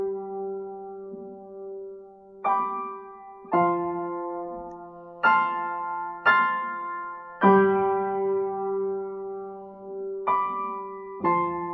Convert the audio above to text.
(no speech)